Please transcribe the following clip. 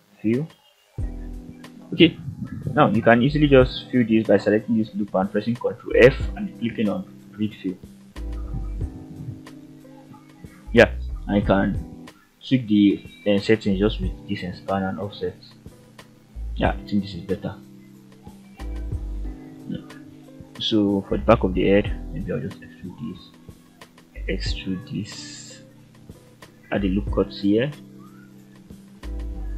fill. Okay, now you can easily just fill this by selecting this loop and pressing Ctrl F and clicking on grid fill. Yeah, I can tweak the settings just with this and span and offset. Yeah, I think this is better. So for the back of the head, maybe I'll just extrude this, add the loop cuts here.